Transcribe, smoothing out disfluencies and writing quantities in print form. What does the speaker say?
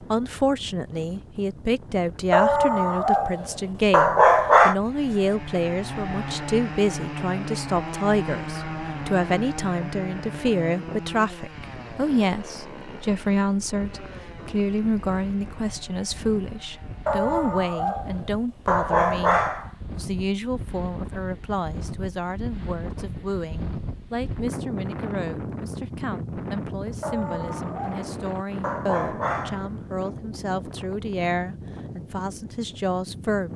Unfortunately, he had picked out the afternoon of the Princeton game, and all the Yale players were much too busy trying to stop Tigers to have any time to interfere with traffic. "Oh yes," Geoffrey answered, clearly regarding the question as foolish. "Go away and don't bother me," was the usual form of her replies to his ardent words of wooing. Like Mr. Minnigerode, Mr. Camp employs symbolism in his story. So, Champ hurled himself through the air and fastened his jaws firmly